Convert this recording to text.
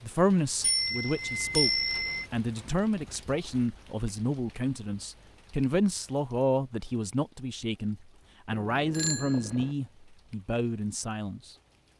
The firmness with which he spoke, and the determined expression of his noble countenance, convinced Loch Awe that he was not to be shaken, and rising from his knee, he bowed in silence.